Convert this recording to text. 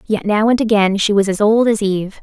Yet now and again she was as old as Eve.